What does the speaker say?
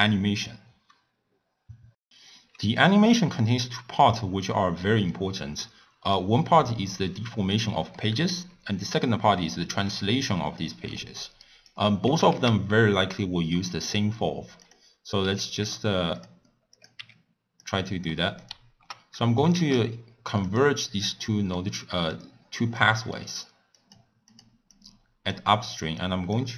animation. The animation contains two parts which are very important. One part is the deformation of pages, and the second part is the translation of these pages. Both of them very likely will use the same form. So let's just try to do that. So I'm going to converge these two pathways at upstream, and I'm going